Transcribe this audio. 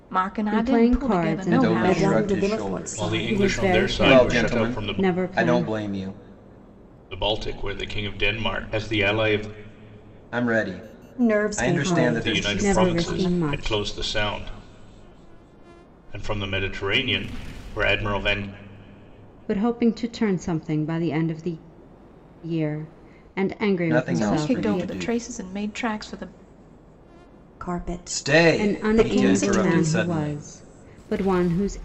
Mark and I didn't pull together no how. While the English on their side were shut out from the... I don't blame you. The Baltic, where the King of Denmark, as the ally of... I'm ready. I understand that the United Provinces had closed the Sound. And from the Mediterranean, where Admiral Van... But hoping to turn something by the end of the year, and angry with himself. He kicked over the traces and made tracks for the carpet. Stay! An unamusing man he was, but one whose